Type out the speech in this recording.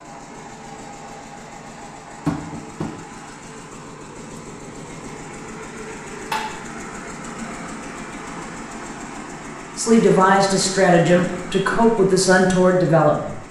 Sleeve devised a stratagem to cope with this untoward development.